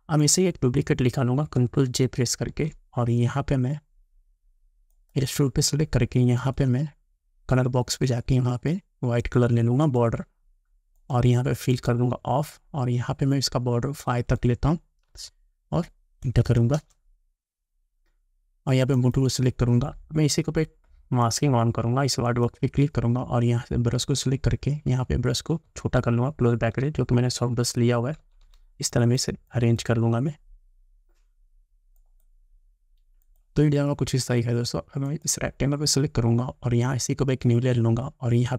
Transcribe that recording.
अब इसे एक डुप्लीकेट लिखा लूँगा Ctrl+J प्रेस करके, और यहाँ पे मैं इस टूल पे सेलेक्ट करके यहाँ पे मैं कलर बॉक्स पे जाके यहाँ पे वाइट कलर ले लूँगा बॉर्डर, और यहाँ पे फिल कर दूँगा ऑफ, और यहाँ पे मैं इसका बॉर्डर 5 तक लेता हूँ और इंटर करूँगा, और यहाँ पे मूव टूल सेलेक्ट करूँगा। मैं इसी को पे मास्किंग ऑन करूँगा, इस वार्ड वर्क पे क्लिक करूँगा और यहाँ से ब्रश को सिलेक्ट करके यहाँ पे ब्रश को छोटा कर लूँगा, क्लोज ब्रैकेट जो कि मैंने सॉफ्ट ब्रश लिया हुआ है, इस तरह में इसे अरेंज कर लूँगा मैं। तो ये डिज़ाइन कुछ इस तरीके है दोस्तों। अब मैं इस रेक्टेंगल पे सिलेक्ट करूँगा और यहाँ इसी को एक न्यू लेयर लूँगा और यहाँ